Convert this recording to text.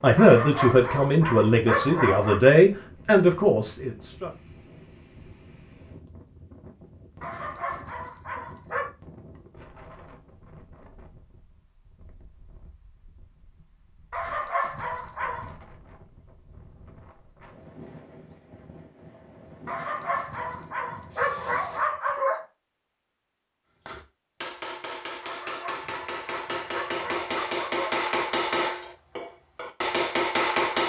I heard that you had come into a legacy the other day, and of course it's...